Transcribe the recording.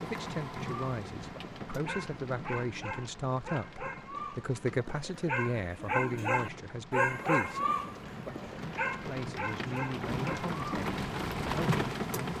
If its temperature rises, the process of evaporation can start up, because the capacity of the air for holding moisture has been increased. Places as newly made content.